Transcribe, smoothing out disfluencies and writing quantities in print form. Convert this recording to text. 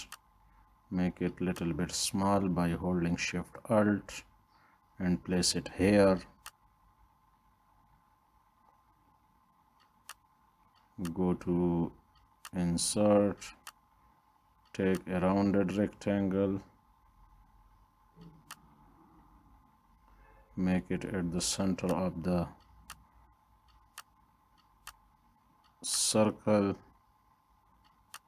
make it little bit small by holding Shift Alt and place it here. Go to Insert, take a rounded rectangle, make it at the center of the circle,